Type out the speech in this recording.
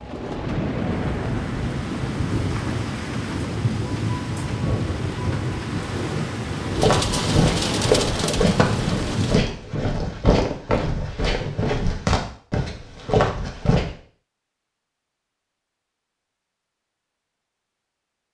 (no speech)